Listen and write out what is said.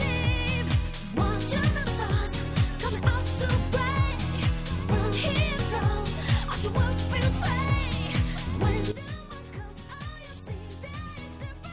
(no speech)